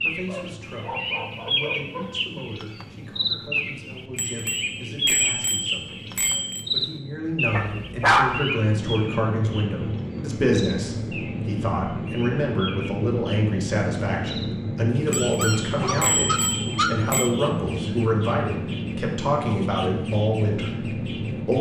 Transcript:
Her face was troubled, and when they reached the motor, she caught her husband's elbow gently, as if to ask him something. But he merely nodded and turned her glance toward Cargan's window. It's business, he thought, and remembered with a little angry satisfaction Anita Waldron's coming out day, and how the Rumpels, who were invited, kept talking about it all winter.